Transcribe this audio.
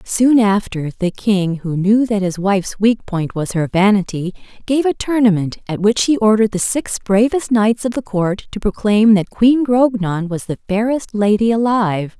Soon after, the king, who knew that his wife's weak point was her vanity, gave a tournament at which he ordered the 6 bravest knights of the court to proclaim that Queen Grognon was the fairest lady alive.